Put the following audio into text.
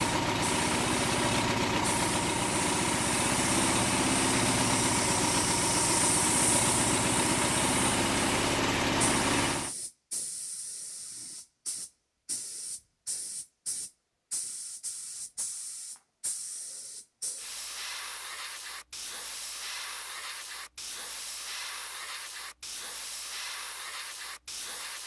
(no speech)